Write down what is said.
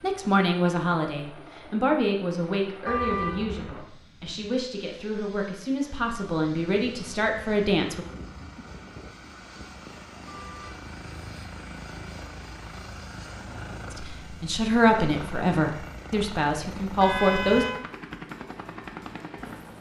Next morning was a holiday, and Barby-Egg was awake earlier than usual, as she wished to get through her work as soon as possible and be ready to start for a dance with and shut her up in it forever. Their spouse who can call forth those